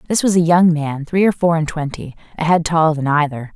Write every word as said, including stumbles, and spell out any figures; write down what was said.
This was a young man, three or four and twenty, a head taller than either.